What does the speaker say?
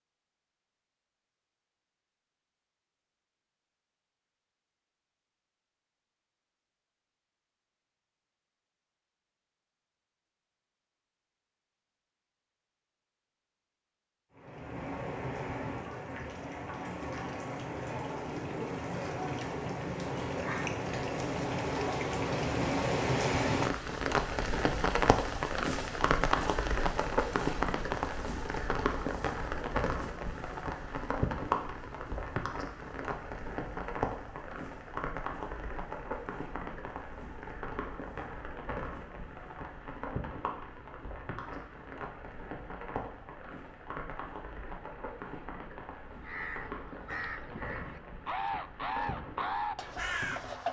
(no speech)